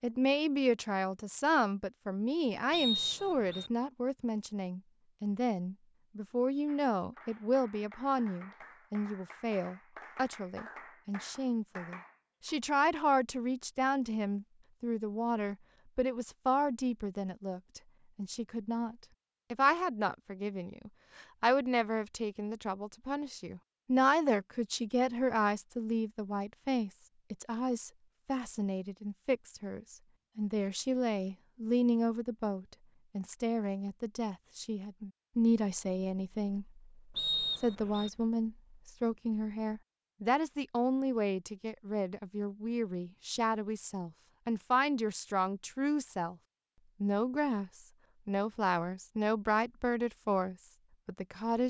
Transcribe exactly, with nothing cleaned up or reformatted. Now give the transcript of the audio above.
It may be a trial to some, but for me I am sure it is not worth mentioning. And then, before you know, it will be upon you, and you will fail utterly and shamefully." She tried hard to reach down to him through the water, but it was far deeper than it looked, and she could not. "If I had not forgiven you, I would never have taken the trouble to punish you." Neither could she get her eyes to leave the white face. Its eyes fascinated and fixed hers, and there she lay, leaning over the boat and staring at the death she had made. "Need I say anything?" said the wise woman, stroking her hair. "That is the only way to get rid of your weary, shadowy self, and find your strong, true self. No grass, no flowers, no bright birded forest, but the cottage